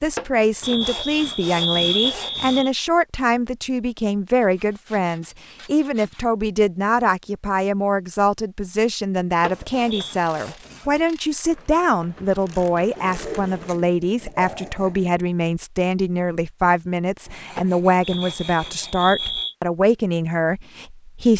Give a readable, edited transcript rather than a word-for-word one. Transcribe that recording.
This praise seemed to please the young lady, and in a short time the two became very good friends, even if Toby did not occupy a more exalted position than that of candy seller. "Why don't you sit down, little boy?" asked one of the ladies, after Toby had remained standing nearly 5 minutes and the wagon was about to start. Awakening her, he